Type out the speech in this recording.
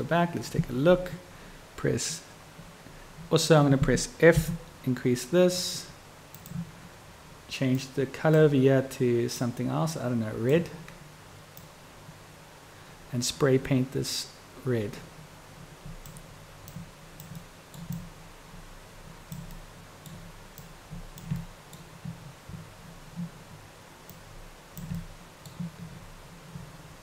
Go back, let's take a look. Press, also I'm going to press F, increase this, change the color over here to something else, I don't know, red, and spray paint this red.